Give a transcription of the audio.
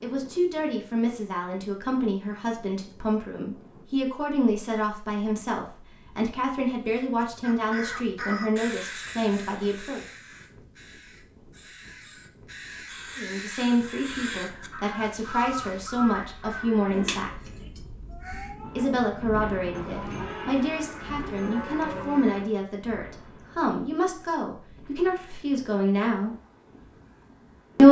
It was too dirty for Mrs. Allen to accompany her husband to the Pump Room. He accordingly set off by himself, and Catherine had barely watched him down the street when her notice was claimed by the approach. The same three people that had surprised her so much a few mornings back. Isabella corroborated it. "My dearest Catherine, you cannot form an idea of the dirt. Come, you must go. You cannot refuse going now."